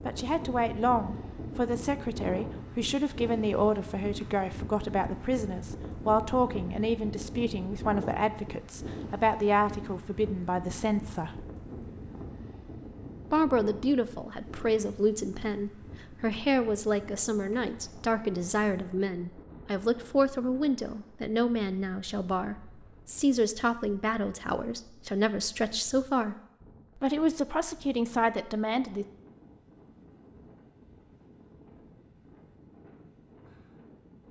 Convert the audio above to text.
But she had to wait long, for the secretary, who should have given the order for her to go, forgot about the prisoners, while talking and even disputing with one of the advocates about the article forbidden by the censor. Barbara the beautiful had praise of lute and pen. Her hair was like a summer night, dark and desired of men. I have looked forth from a window that no man now shall bar. Caesar's toppling battle towers shall never stretch so far. But it was the prosecuting side that demanded this.